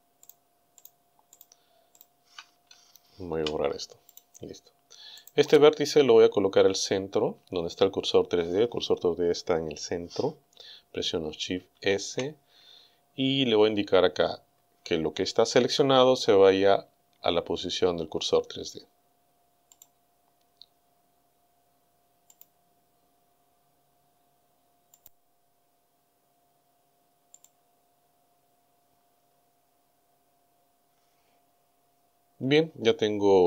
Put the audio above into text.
Voy a borrar esto. Listo. Este vértice lo voy a colocar al centro, donde está el cursor 3D. El cursor 3D está en el centro. Presiono Shift S y le voy a indicar acá que lo que está seleccionado se vaya a la posición del cursor 3D. Bien, ya tengo